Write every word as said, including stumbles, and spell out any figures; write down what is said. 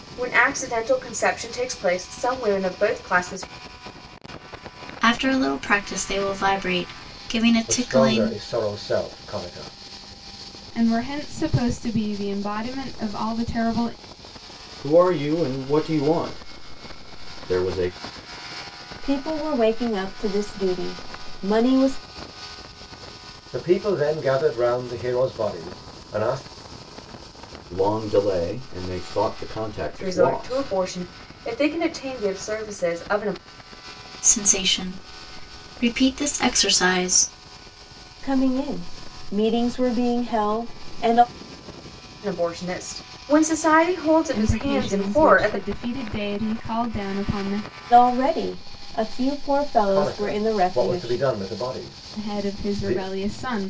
When accidental conception takes place, some women of both classes. After a little practice, they will vibrate, giving a tickling. The stronger is sorrow self, Kamita. And were hence supposed to be the embodiment of all the terrible. Who are you and what do you want? There was a. People were waking up to this duty. Money was. The people then gathered round the hero's body and asked. Long delay, and they thought the contact was resort lost. To abortion if they can obtain the services of an. Sensation. Repeat this exercise. Coming in. Meetings were being held, and a. An abortionist. When society holds up its hands in horror at the defeated deity called down upon them. Already, a few poor fellows Hanukkah. Were in the refuge. What was to be done with the bodies? Ahead of his rebellious son.